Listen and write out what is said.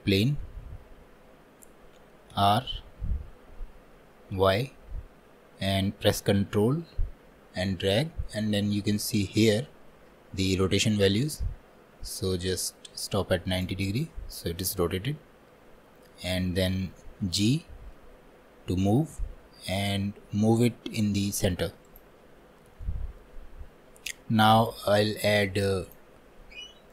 plane R, Y, and press Ctrl and drag, and then you can see here the rotation values. So just stop at 90 degree, so it is rotated, and then G to move, and move it in the center. Now I'll add